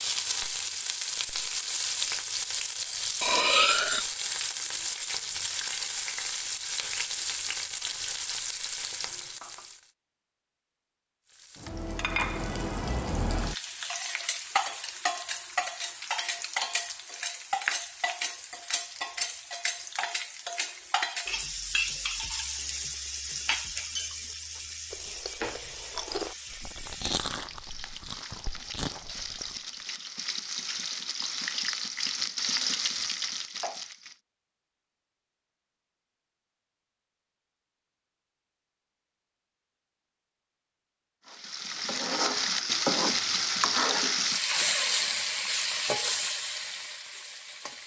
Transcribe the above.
(no speech)